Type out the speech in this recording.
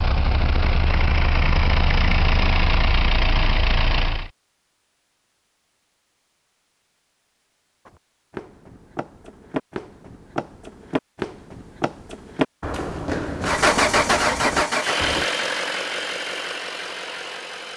(no speech)